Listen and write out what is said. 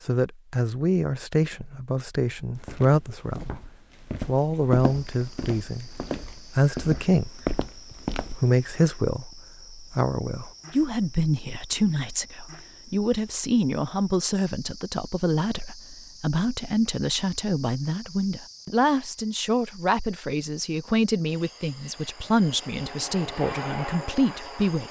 so that as we are station above station throughout this realm, to all the realm 'tis pleasing, as to the king, who makes his will our will. You had been here 2 nights ago, you would have seen your humble servant at the top of a ladder, about to enter the chateau by that window. At last, in short, rapid phrases, he acquainted me with things which plunged me into a state bordering on complete bewilderment.